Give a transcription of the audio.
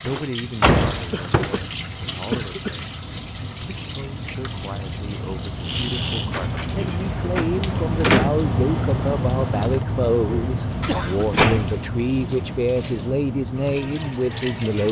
Nobody even bothers anymore in all of those things. Just going so quietly over the beautiful carpet. And we claim from the loud wake-up of our barrack foes, watering the tree which bears his lady's name with his melodious